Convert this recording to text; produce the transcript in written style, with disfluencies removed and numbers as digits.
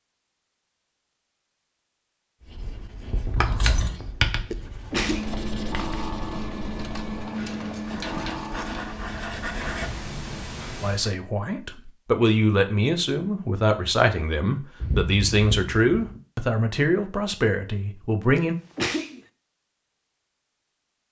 I say white, but will you let me assume, without reciting them, that these things are true? With our material prosperity will bring in